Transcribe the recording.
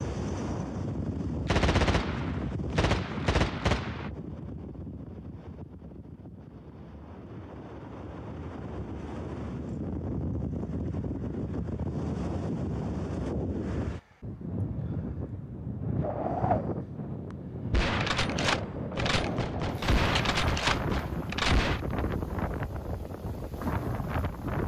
(no speech)